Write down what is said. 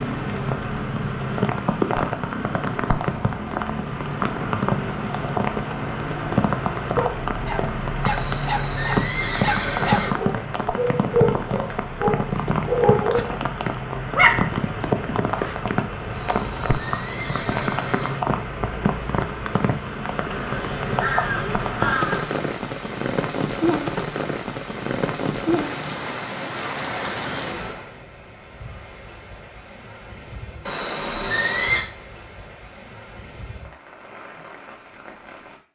(no speech)